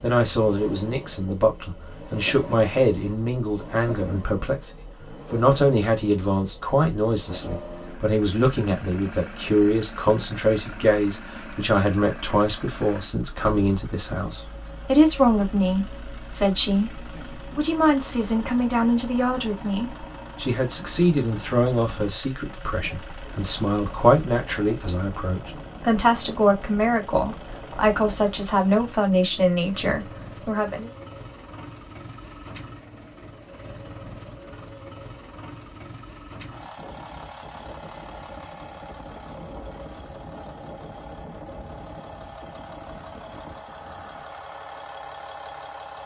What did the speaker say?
Then I saw that it was Nixon the butler, and shook my head in mingled anger and perplexity, for not only had he advanced quite noiselessly, but he was looking at me with that curious concentrated gaze which I had met twice before since coming into this house. "It is wrong of me," said she. "Would you mind, Susan, coming down into the yard with me?" She had succeeded in throwing off her secret depression, and smiled quite naturally as I approached. "Fantastical or chimerical, I call such as have no foundation in nature, or have any..."